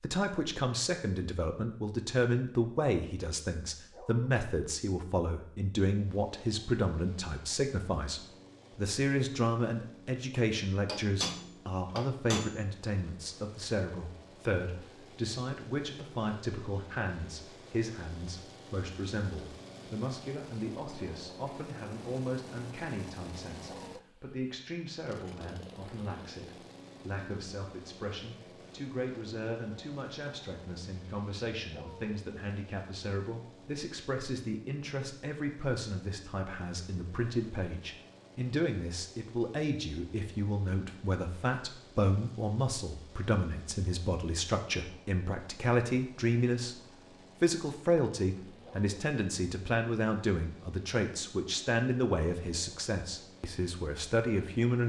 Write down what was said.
The type which comes second in development will determine the way he does things, the methods he will follow in doing what his predominant type signifies. The serious drama and education lectures are other favourite entertainments of the cerebral. Third, decide which of the 5 typical hands his hands most resemble. The muscular and the osseous often have an almost uncanny tongue sense, but the extreme cerebral man often lacks it. Lack of self-expression, too great reserve and too much abstractness in conversation are things that handicap the cerebral. This expresses the interest every person of this type has in the printed page. In doing this, it will aid you if you will note whether fat, bone or muscle predominates in his bodily structure, impracticality, dreaminess, physical frailty and his tendency to plan without doing are the traits which stand in the way of his success. This is where a study of human